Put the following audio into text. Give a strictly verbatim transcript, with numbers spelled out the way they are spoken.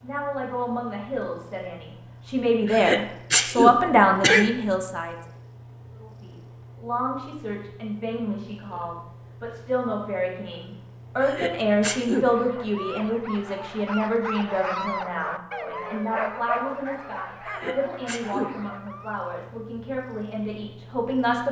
Now will I go among the hills, said Annie. She may be there. So up and down the green hillsides long she searched, and vainly she called, but still no fairy came. Earth and air seemed filled with beauty and with music she had never dreamed of until now, and not a cloud was in the sky. Little Annie walked among her flowers, looking carefully into each, hoping thus to